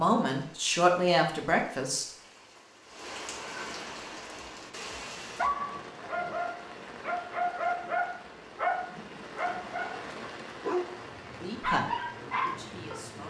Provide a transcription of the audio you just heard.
moment shortly after breakfast. Lika, which he is smoking.